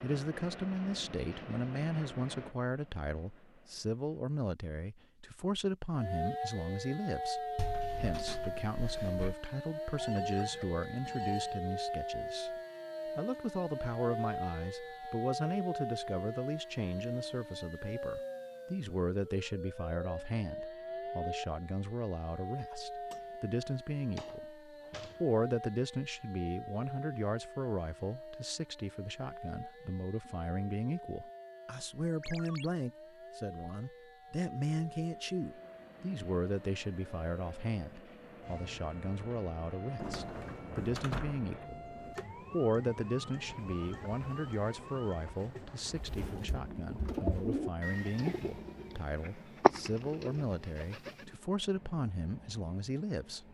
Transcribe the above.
It is the custom in this state, when a man has once acquired a title, civil or military, to force it upon him as long as he lives. Hence the countless number of titled personages who are introduced in these sketches. I looked with all the power of my eyes, but was unable to discover the least change in the surface of the paper. These were that they should be fired offhand, while the shotguns were allowed a rest, the distance being equal, or that the distance should be 100 yards for a rifle to 60 for the shotgun, the mode of firing being equal. "I swear point blank," said one, "that man can't shoot." These were that they should be fired offhand, while the shotguns were allowed a rest, the distance being equal, or that the distance should be 100 yards for a rifle to 60 for the shotgun, the mode of firing being equal. Title, civil or military, to force it upon him as long as he lives.